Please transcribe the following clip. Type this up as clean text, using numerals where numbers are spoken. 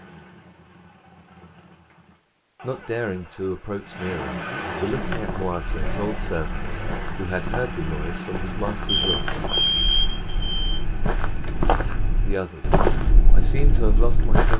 Not daring to approach nearer, but looking at Moatia's old servant, who had heard the noise from his master's room. The others. I seem to have lost my senses.